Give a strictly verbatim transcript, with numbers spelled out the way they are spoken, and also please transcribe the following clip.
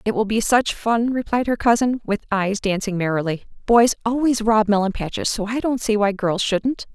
"It will be such fun," replied her cousin, with eyes dancing merrily. "Boys always rob melon patches, so I don't see why girls shouldn't."